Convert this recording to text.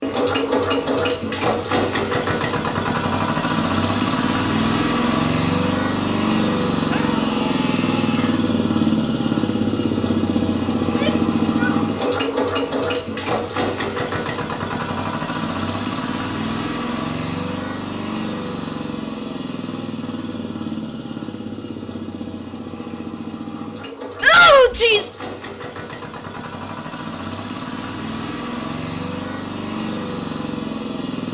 Jeez!